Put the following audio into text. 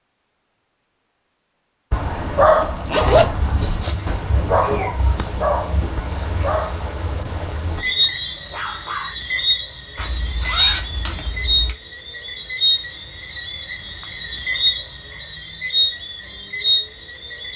(no speech)